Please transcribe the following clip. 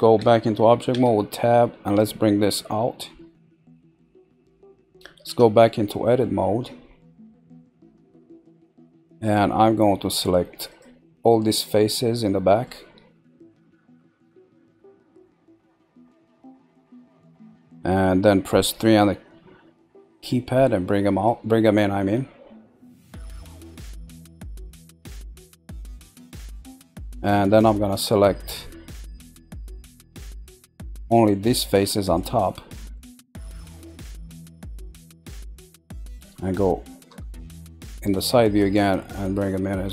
go back into object mode with tab, and let's bring this out. Let's go back into edit mode, and I'm going to select all these faces in the back, and then press 3 on the keypad and bring them out, bring them in, I mean. And then I'm gonna select only these faces on top and go in the side view again and bring them in as